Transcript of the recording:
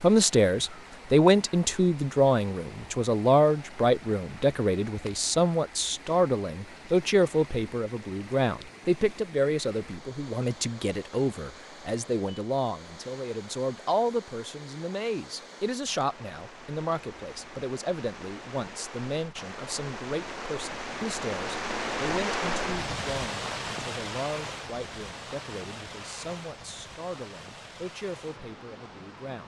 From the stairs, they went into the drawing room, which was a large, bright room decorated with a somewhat startling, though cheerful paper of a blue ground. They picked up various other people who wanted to get it over as they went along, until they had absorbed all the persons in the maze. It is a shop now in the marketplace, but it was evidently once the mansion of some great person. From the stairs, they went into the drawing room, which was a large, white room decorated with a somewhat startling, though cheerful paper of a blue ground.